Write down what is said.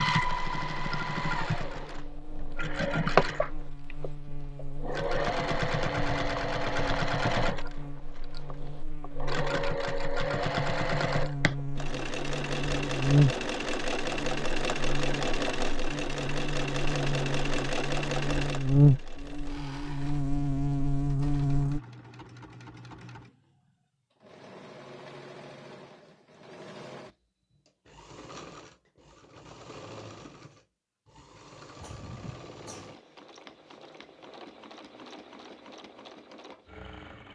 (no speech)